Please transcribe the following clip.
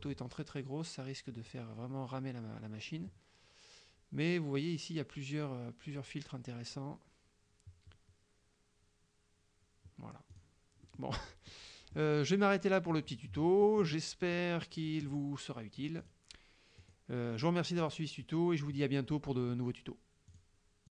photo étant très très grosse, ça risque de faire vraiment ramer la machine. Mais vous voyez ici, il y a plusieurs filtres intéressants. Voilà. Bon, je vais m'arrêter là pour le petit tuto. J'espère qu'il vous sera utile. Je vous remercie d'avoir suivi ce tuto et je vous dis à bientôt pour de nouveaux tutos.